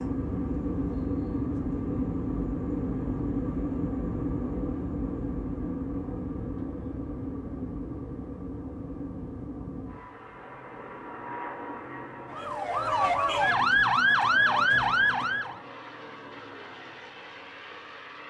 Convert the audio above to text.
(no speech)